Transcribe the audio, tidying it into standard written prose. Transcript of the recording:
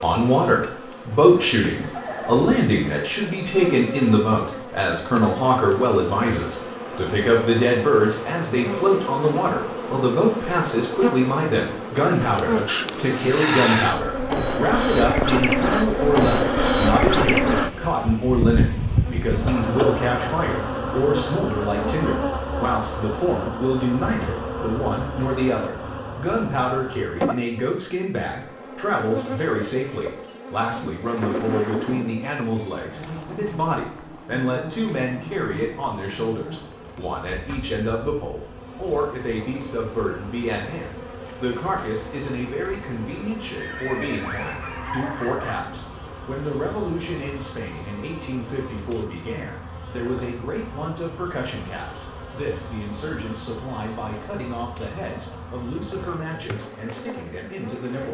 On water, boat shooting. A landing net should be taken in the boat, as Colonel Hawker well advises, to pick up the dead birds as they float on the water while the boat passes quickly by them. Gunpowder. To carry gunpowder, wrap it up in flannel or leather, not in paper, cotton or linen, because these will catch fire or smolder like tinder, whilst the former will do neither the one nor the other. Gunpowder carried in a goatskin bag travels very safely. Lastly, run the bowl between the animal's legs and its body, and let 2 men carry it on their shoulders, 1 at each end of the pole, or if a beast of burden be at hand. The carcass is in a very convenient shape for being packed. Do 4 caps. When the revolution in Spain in 1854 began, there was a great want of percussion caps. This the insurgents supplied by cutting off the heads of lucifer matches and sticking them into the nipple.